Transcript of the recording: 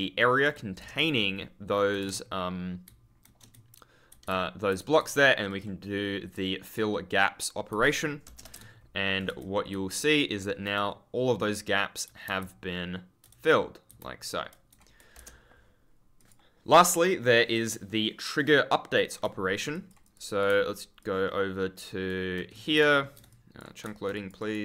the area containing those blocks there, and we can do the fill gaps operation. And what you'll see is that now all of those gaps have been filled, like so. Lastly, there is the trigger updates operation. So let's go over to here. Chunk loading, please.